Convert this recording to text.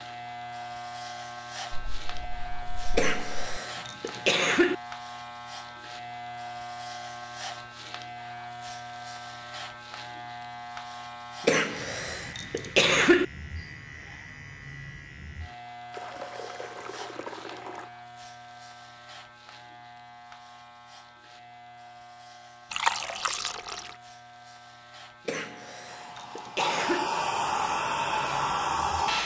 (no speech)